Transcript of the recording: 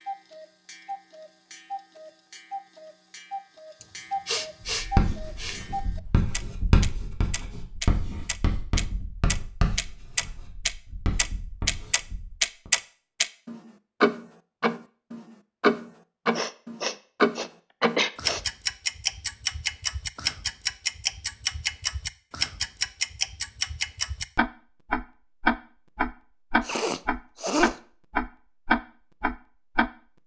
(no speech)